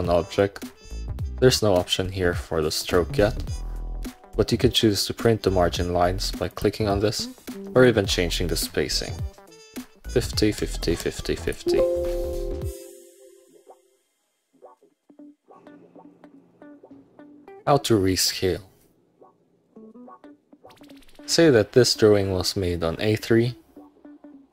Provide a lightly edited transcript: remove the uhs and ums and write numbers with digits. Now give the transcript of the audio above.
an object. There's no option here for the stroke yet, but you can choose to print the margin lines by clicking on this, or even changing the spacing. 50, 50, 50, 50. How to rescale. Say that this drawing was made on A3,